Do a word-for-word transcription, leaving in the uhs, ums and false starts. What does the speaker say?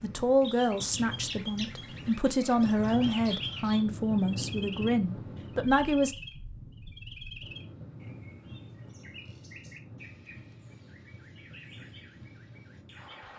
The tall girl snatched the bonnet and put it on her own head hind foremost with a grin, but Maggie was